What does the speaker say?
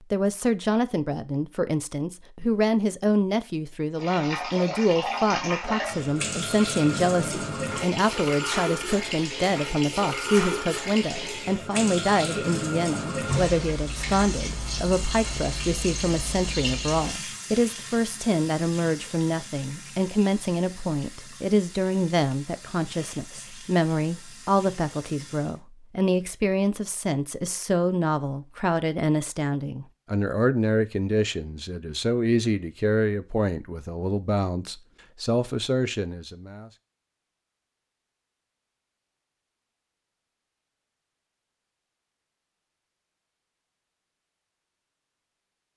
There was Sir Jonathan Braddon, for instance, who ran his own nephew through the lungs in a duel fought in a paroxysm of sentient jealousy, and afterwards shot his coachman dead upon the box through his coach window, and finally died in Vienna, whether he had absconded, of a pike thrust received from a sentry in a brawl. It is the first 10 that emerge from nothing, and commencing in a point, it is during them that consciousness, memory, all the faculties grow, and the experience of sense is so novel, crowded, and astounding. Under ordinary conditions, it is so easy to carry a point with a little bounce. Self-assertion is a mask.